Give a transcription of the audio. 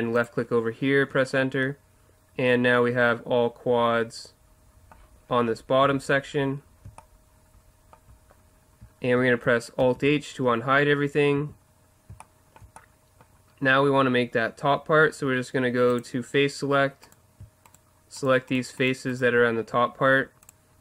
And left click over here, press enter, and now we have all quads on this bottom section. And we're going to press Alt-H to unhide everything. Now we want to make that top part, so we're just going to go to Face Select, select these faces that are on the top part,